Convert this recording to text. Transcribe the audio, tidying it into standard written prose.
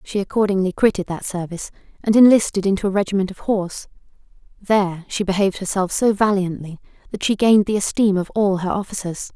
She accordingly quitted that service and enlisted into a regiment of horse. There she behaved herself so valiantly that she gained the esteem of all her officers.